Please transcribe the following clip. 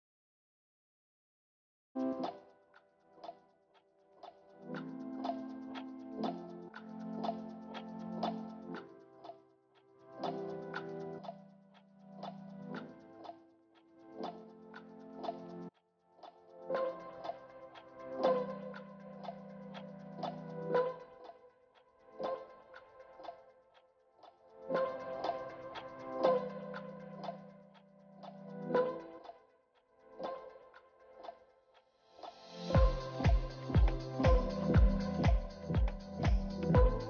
(no speech)